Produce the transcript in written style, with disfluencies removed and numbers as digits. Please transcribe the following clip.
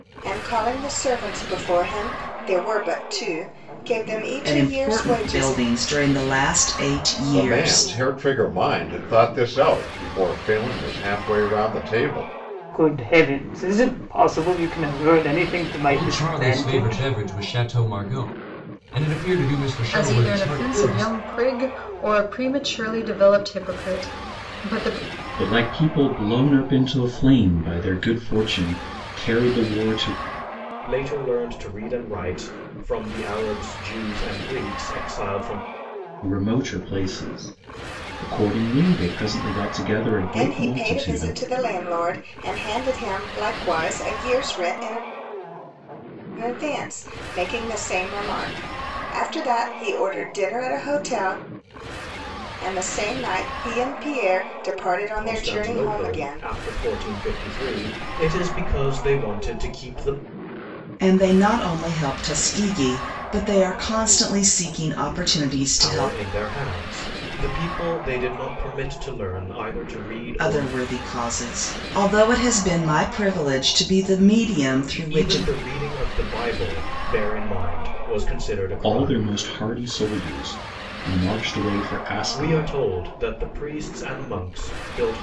And calling the servants before him, there were but 2, gave them each a year's wages. Buildings during the last 8 years. The man's hair-trigger mind had thought this out before Phelan was halfway around the table. Good heavens, is it possible you can have heard anything to my disadvantage? Charlie's favorite beverage was Chateau Margaux, and it appeared to do Mr. Shuttleworth's as either an offensive young prig or a prematurely developed hypocrite. But like people blown up into a flame by their good fortune, carried the war to... Later learned to read and write from the Arabs, Jews, and Greeks exiled from remoter places. Accordingly, they presently got together a great multitude. And he paid a visit to the landlord, and handed him likewise a year's rent in advance, making the same remark. After that, he ordered dinner at a hotel, and the same night he and Pierre departed on their journey home again. After 1453, it is because they wanted to keep them. And they not only help Tuskegee, but they are constantly seeking opportunities to help in their hands the people they did not permit to learn either to read or other worthy causes. Although it has been my privilege to be the medium through which the reading of the Bible, bear in mind, was considered a crime. All their most hardy soldiers marched away for Ascalon. We are told that the priests and monks built